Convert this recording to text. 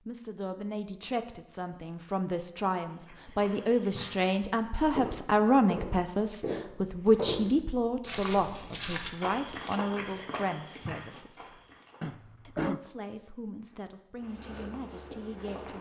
Mr. Daubeny detracted something from this triumph by the overstrained and perhaps ironic pathos with which he deplored the loss of his right honourable friend's services. The cold slave whom, instead of bringing to your Majesty, he gave to